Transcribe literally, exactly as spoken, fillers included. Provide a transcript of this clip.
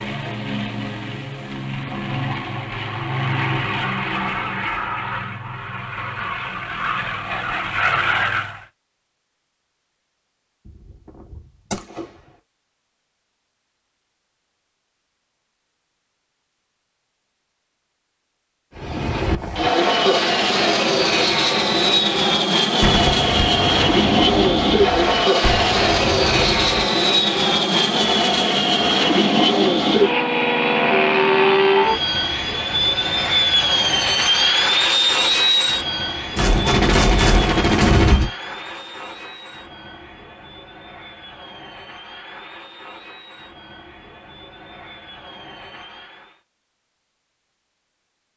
(no speech)